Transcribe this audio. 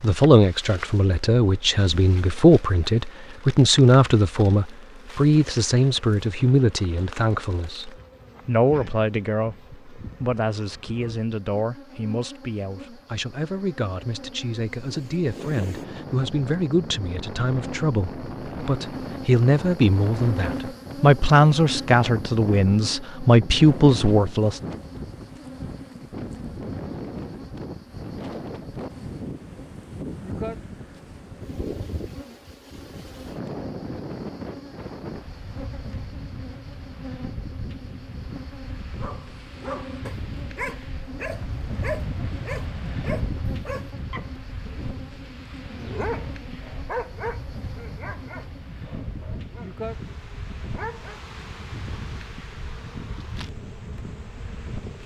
The following extract from a letter, which has been before printed, written soon after the former, breathes the same spirit of humility and thankfulness. "No," replied the girl, "but as his key is in the door, he must be out." "I shall ever regard Mr. Cheesacre as a dear friend, who has been very good to me at a time of trouble, but he'll never be more than that. My plans are scattered to the winds, my pupils worthless."